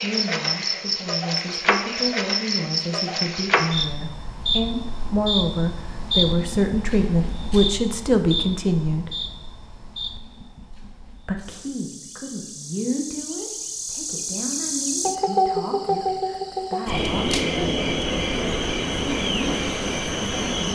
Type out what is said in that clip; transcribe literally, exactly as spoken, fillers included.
nuance because races could be the way he was as he could be anywhere. And, moreover, there were certain treatment which should still be continued. But Keith, couldn't you do it? Take it down on me and keep talking. That